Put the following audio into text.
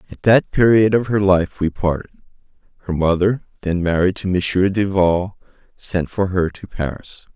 At that period of her life we parted. Her mother, then married to Monsieur Duval, sent for her to Paris.